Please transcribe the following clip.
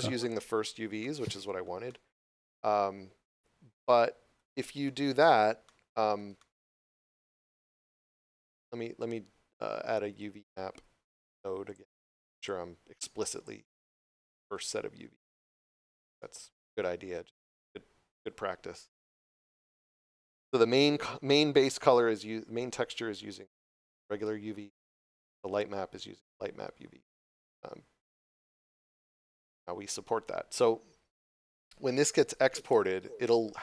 works using the first UVs, which is what I wanted. But if you do that, let me add a UV map node again. Make sure I'm explicitly first set of UV. That's a good idea. Good practice. So the main base color is main texture is using regular UV. The light map is using light map UV. Now we support that. So when this gets exported, it'll